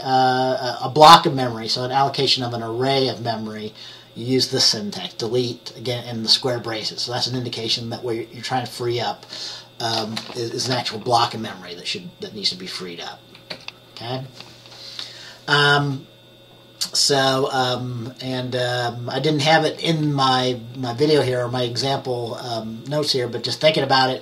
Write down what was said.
a block of memory, so an allocation of an array of memory, you use this syntax, delete, again, in the square braces. So that's an indication that what you're trying to free up is an actual block of memory that needs to be freed up. Okay. I didn't have it in my video here, or my example notes here, but just thinking about it,